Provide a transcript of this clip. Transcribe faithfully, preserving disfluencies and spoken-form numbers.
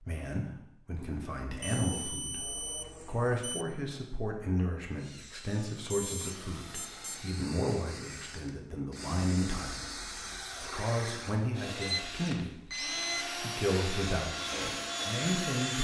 Man, when confined to animal food, requires for his support and nourishment extensive sources of food, even more widely extended than the lion in time, because when he has the opportunity, he kills without anything